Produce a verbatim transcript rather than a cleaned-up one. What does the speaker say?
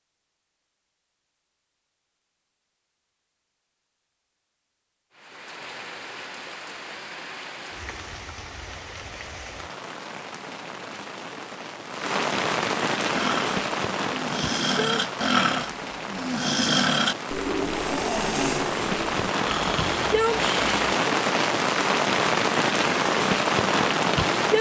No.